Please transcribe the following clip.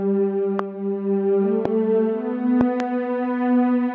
(no speech)